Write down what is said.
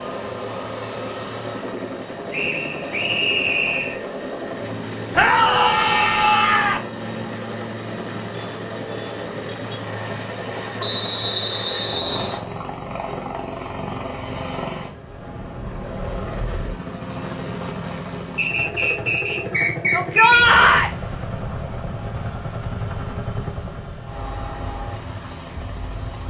(no speech)